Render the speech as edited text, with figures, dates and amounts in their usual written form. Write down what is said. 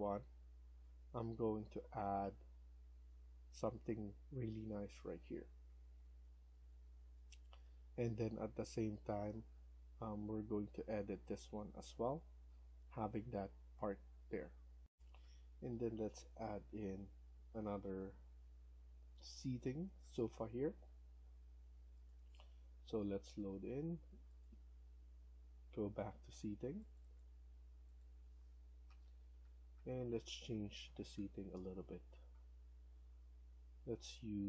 one, I'm going to add something really nice right here. And then at the same time, we're going to edit this one as well, having that part there. And then let's add in another seating sofa here. So let's load in, go back to seating, and let's change the seating a little bit. Let's use